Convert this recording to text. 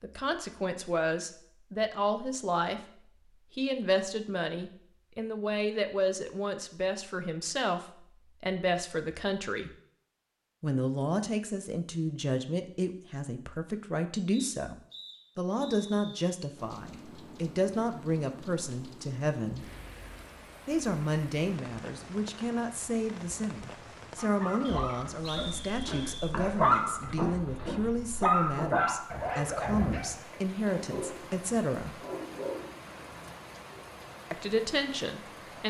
The consequence was that all his life he invested money in the way that was at once best for himself and best for the country. When the law takes us into judgment, it has a perfect right to do so. The law does not justify. It does not bring a person to heaven. These are mundane matters which cannot save the sinner. Ceremonial laws are like the statutes of governments dealing with purely civil matters, as commerce, inheritance, etc. Attention